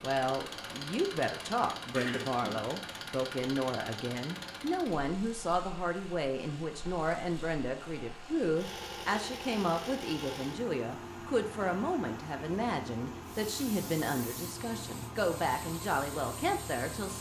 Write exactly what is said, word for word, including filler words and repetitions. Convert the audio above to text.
Well, you'd better talk, Brenda Barlow, broke in Nora again. No one who saw the hearty way in which Nora and Brenda greeted Ruth as she came up with Edith and Julia could for a moment have imagined that she had been under discussion. Go back and jolly well camp there till